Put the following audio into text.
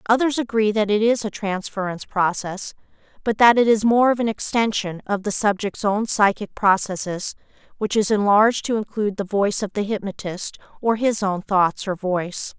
Others agree that it is a transference process, but that it is more of an extension of the subject's own psychic processes, which is enlarged to include the voice of the hypnotist or his own thoughts or voice.